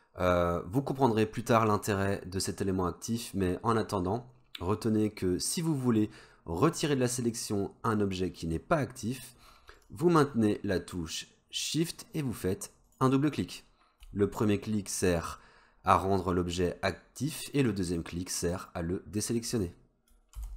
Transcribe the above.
Vous comprendrez plus tard l'intérêt de cet élément actif, mais en attendant, retenez que si vous voulez retirer de la sélection un objet qui n'est pas actif, vous maintenez la touche Shift et vous faites un double clic. Le premier clic sert à rendre l'objet actif et le deuxième clic sert à le désélectionner.